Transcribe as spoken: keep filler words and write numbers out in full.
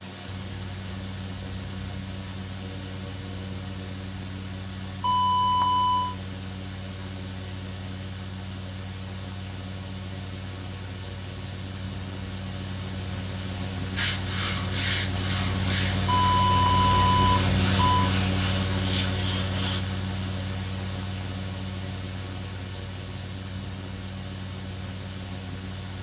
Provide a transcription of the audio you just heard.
(no speech)